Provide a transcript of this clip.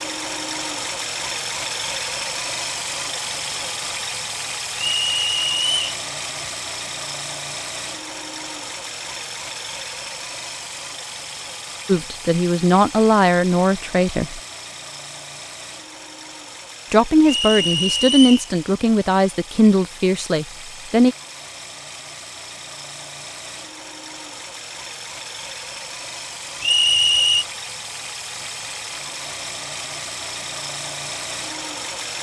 Proved that he was not a liar nor a traitor. Dropping his burden, he stood an instant looking with eyes that kindled fiercely. Then he